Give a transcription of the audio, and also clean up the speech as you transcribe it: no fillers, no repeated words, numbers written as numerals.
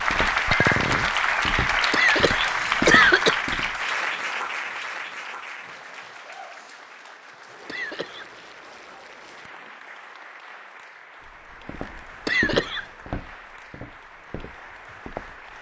(no speech)